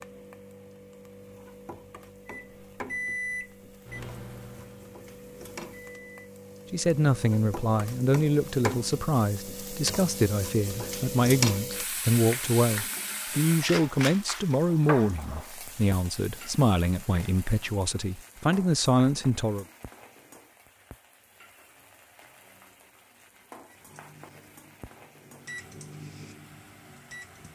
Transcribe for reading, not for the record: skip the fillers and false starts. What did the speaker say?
She said nothing in reply, and only looked a little surprised, disgusted, I feared, at my ignorance, and walked away. "You shall commence tomorrow morning," he answered, smiling at my impetuosity, finding the silence intolerable.